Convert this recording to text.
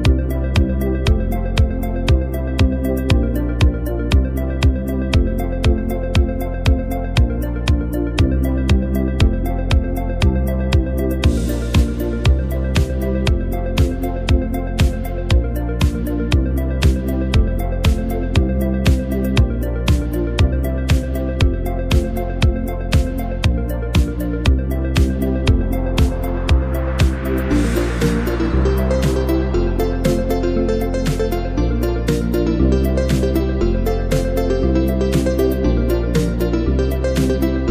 (no speech)